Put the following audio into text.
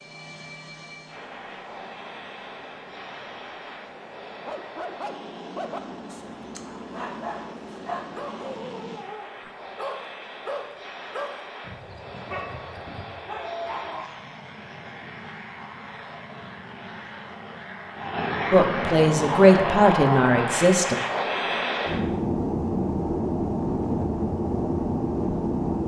Book plays a great part in our existence.